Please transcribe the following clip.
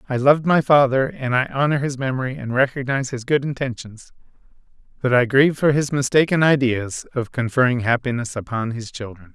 I loved my father, and I honor his memory and recognize his good intentions. But I grieve for his mistaken ideas of conferring happiness upon his children.